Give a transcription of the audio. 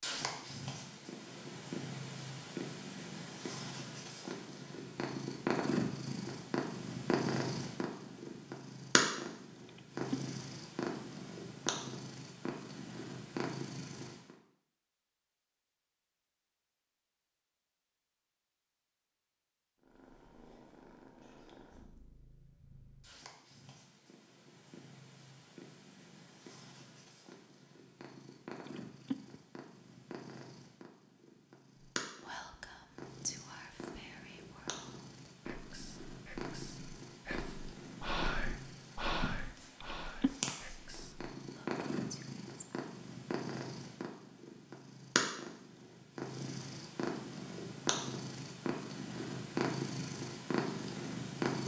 Welcome to our fairy world. Look into its eyes.